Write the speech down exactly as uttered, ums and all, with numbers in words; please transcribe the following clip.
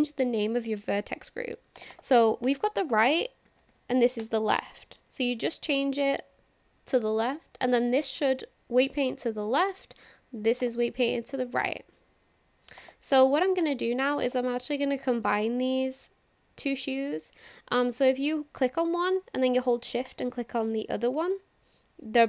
the name of your vertex group. So we've got the right and this is the left. So you just change it to the left, and then this should weight paint to the left. This is weight painted to the right. So what I'm going to do now is I'm actually going to combine these two shoes. Um, so if you click on one and then you hold shift and click on the other one, they're